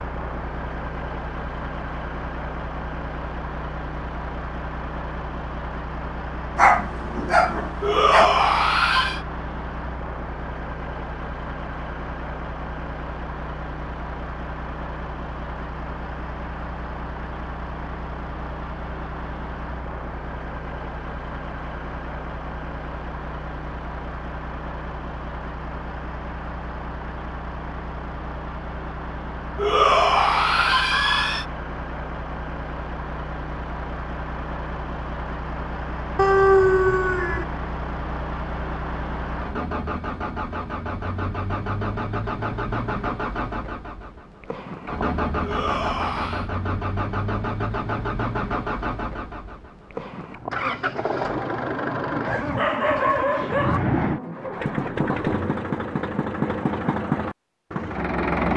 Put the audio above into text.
(no speech)